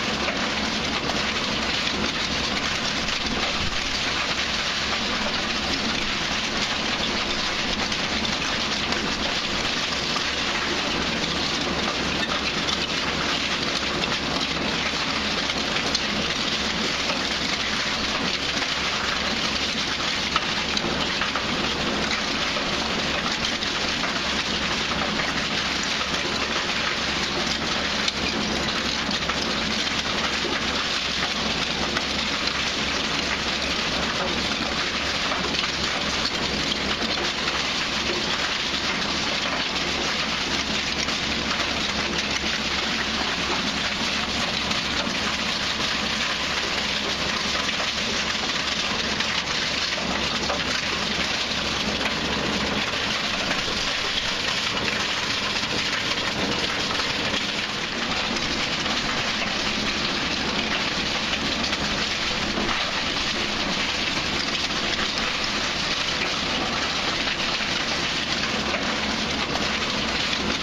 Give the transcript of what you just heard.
(no speech)